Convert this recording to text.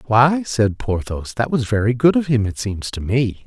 "Why," said Porthos, "that was very good of him, it seems to me."